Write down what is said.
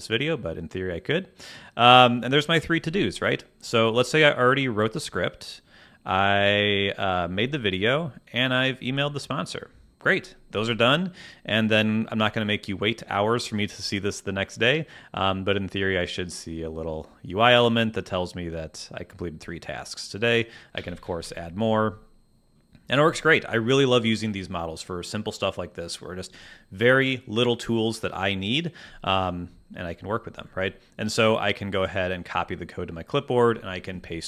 this video, but in theory I could. And there's my 3 to-dos, right? So let's say I already wrote the script, I made the video, and I've emailed the sponsor. Great, those are done. And then I'm not going to make you wait hours for me to see this the next day. But in theory, I should see a little UI element that tells me that I completed 3 tasks today. I can, of course, add more. And it works great. I really love using these models for simple stuff like this, where just very little tools that I need, and I can work with them, right? And so I can go ahead and copy the code to my clipboard, and I can paste